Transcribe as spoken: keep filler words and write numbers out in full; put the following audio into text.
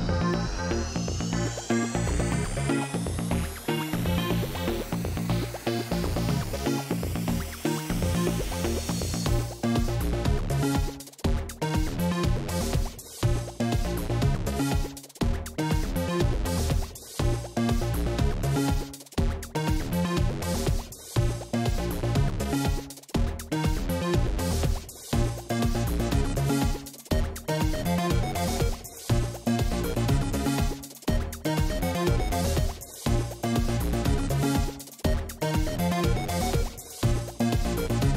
(no speech)